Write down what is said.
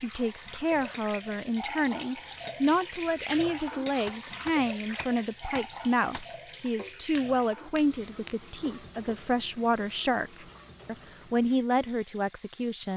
He takes care, however, in turning, not to let any of his legs hang in front of the pike's mouth. He is too well acquainted with the teeth of the fresh water shark. When he led her to execution